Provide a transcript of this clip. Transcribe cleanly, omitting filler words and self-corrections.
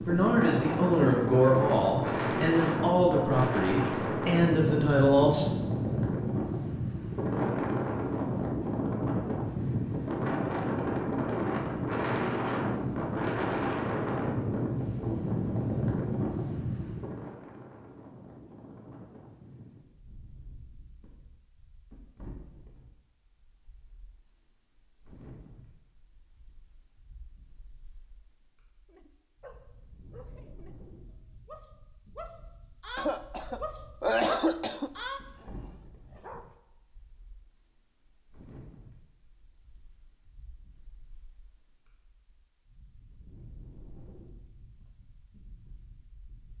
Bernard is the owner of Gore Hall, and of all the property, and of the title also.